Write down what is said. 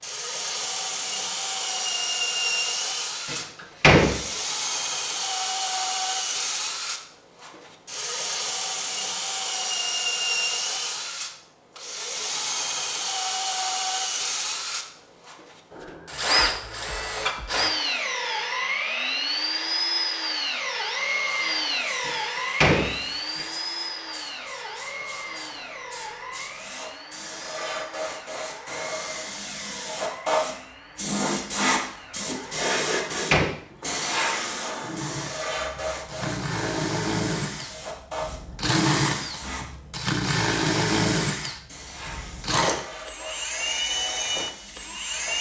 (no speech)